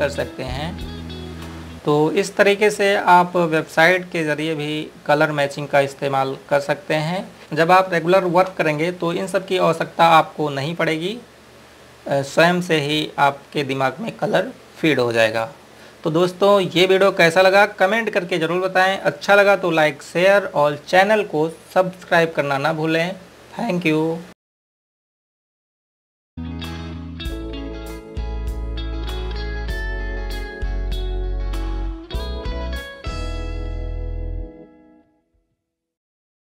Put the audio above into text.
कर सकते हैं। तो इस तरीके से आप वेबसाइट के ज़रिए भी कलर मैचिंग का इस्तेमाल कर सकते हैं। जब आप रेगुलर वर्क करेंगे तो इन सब की आवश्यकता आपको नहीं पड़ेगी, स्वयं से ही आपके दिमाग में कलर फीड हो जाएगा। तो दोस्तों ये वीडियो कैसा लगा कमेंट करके ज़रूर बताएं। अच्छा लगा तो लाइक शेयर और चैनल को सब्सक्राइब करना ना भूलें। Thank you.